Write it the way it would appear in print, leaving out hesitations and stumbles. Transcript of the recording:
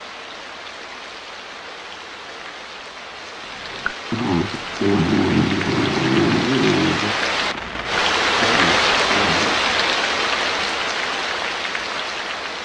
(no speech)